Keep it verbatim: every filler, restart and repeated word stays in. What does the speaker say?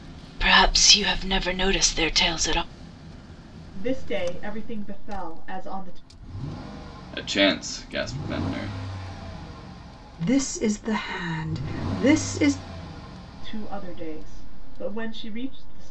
Perhaps you have never noticed their tails at all. This day, everything befell as on the... T A chance, gasped Ventnor. This is the hand. This is... Two other days. But when she reached